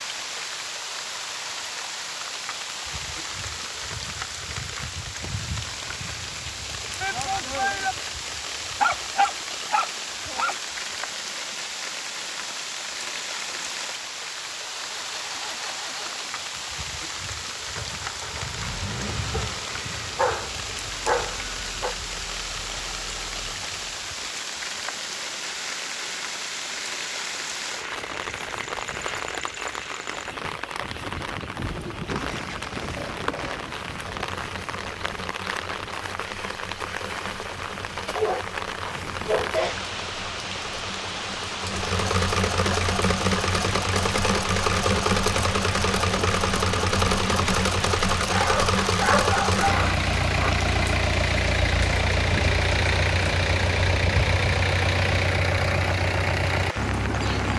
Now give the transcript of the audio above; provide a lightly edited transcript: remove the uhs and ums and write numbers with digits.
(no speech)